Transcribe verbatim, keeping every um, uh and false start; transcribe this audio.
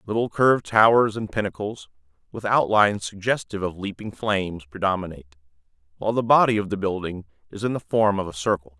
Little curved towers and pinnacles, with outlines suggestive of leaping flames, predominate, while the body of the building is in the form of a circle.